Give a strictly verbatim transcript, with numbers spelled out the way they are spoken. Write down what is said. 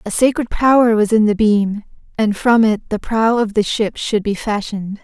A sacred power was in the beam, and from it the prow of the ship should be fashioned.